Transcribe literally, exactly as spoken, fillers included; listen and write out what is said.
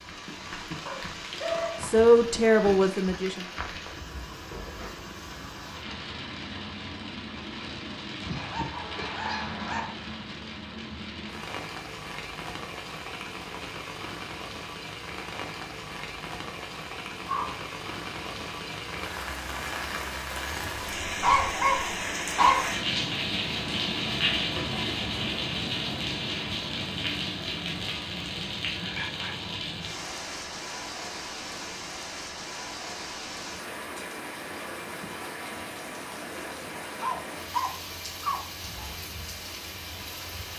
So terrible was the magician.